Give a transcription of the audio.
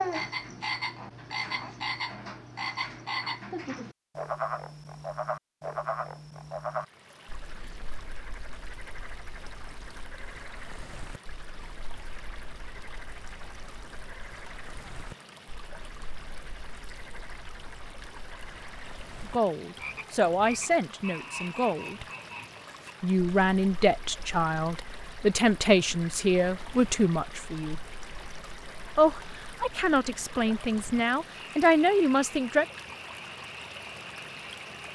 Gold, so I sent notes and gold. You ran in debt, child. The temptations here were too much for you. Oh, I cannot explain things now, and I know you must think